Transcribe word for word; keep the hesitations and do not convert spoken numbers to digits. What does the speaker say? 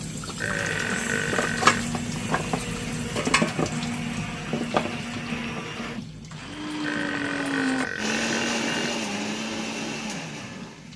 (no speech)